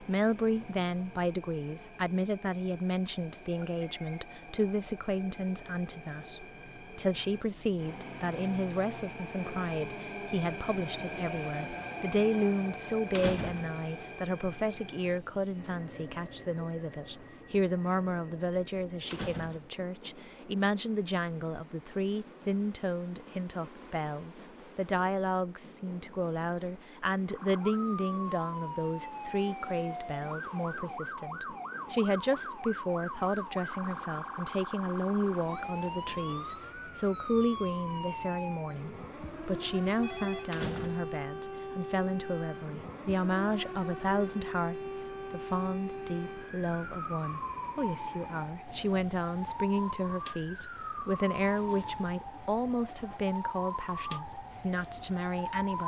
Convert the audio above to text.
Melbury then, by degrees, admitted that he had mentioned the engagement to this acquaintance and to that, till she perceived that in his restlessness and pride he had published it everywhere. The day loomed so big and nigh that her prophetic ear could in fancy catch the noise of it, hear the murmur of the villagers as she came out of church, imagine the jangle of the 3 thin-toned Hintock bells. The dialogues seemed to grow louder, and the ding-ding-dong of those 3 crazed bells more persistent. She had just before thought of dressing herself and taking a lonely walk under the trees, so coolly green this early morning, but she now sat down on her bed and fell into a reverie, the homage of 1,000 hearts, the fond, deep love of one. "Oh yes, you are," she went on, springing to her feet with an air which might almost have been called passionate. "Not to marry anybody